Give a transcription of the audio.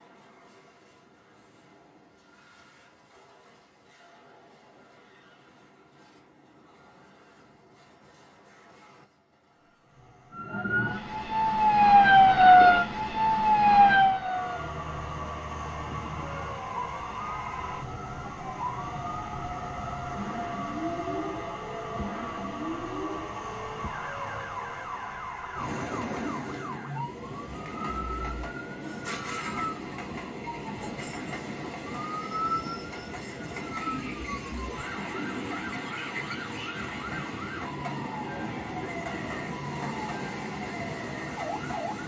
(no speech)